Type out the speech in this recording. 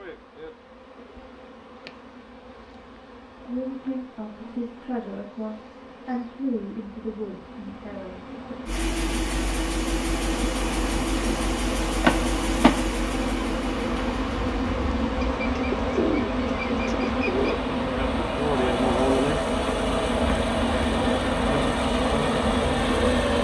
Walking off his treasure at once and flew into the woods in terror.